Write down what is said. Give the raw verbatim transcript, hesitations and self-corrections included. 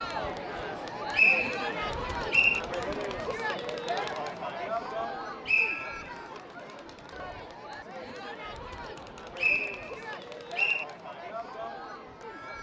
(no speech)